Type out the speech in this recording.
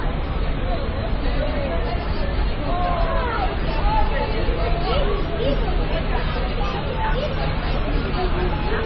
(no speech)